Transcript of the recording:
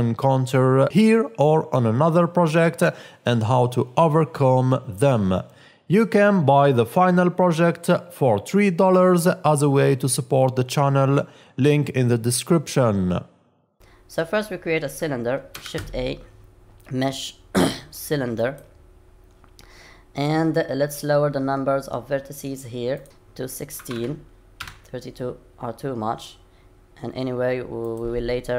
encounter here or on another project and how to overcome them. You can buy the final project for $3 as a way to support the channel, link in the description. So first we create a cylinder, Shift A, mesh cylinder, and let's lower the numbers of vertices here to 16. 32 are too much, and anyway we will later